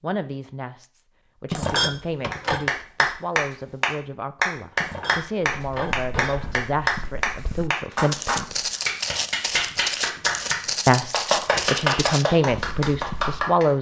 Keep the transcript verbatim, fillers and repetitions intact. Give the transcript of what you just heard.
One of these nests, which has become famous, produced the swallows of the bridge of Arcola. This is, moreover, the most disastrous of social symptoms. Nests, which has become famous, produced the swallows